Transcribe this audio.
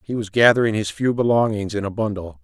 He was gathering his few belongings in a bundle.